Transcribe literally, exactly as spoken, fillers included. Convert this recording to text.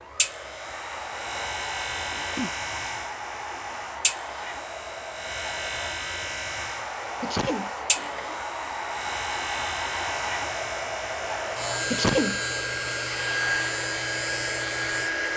(no speech)